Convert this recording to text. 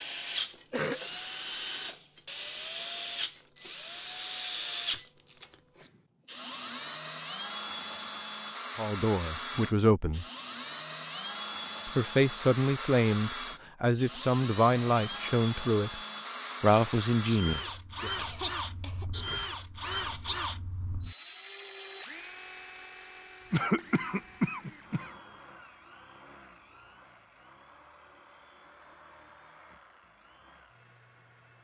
hall door, which was open. Her face suddenly flamed, as if some divine light shone through it. Ralph was ingenious.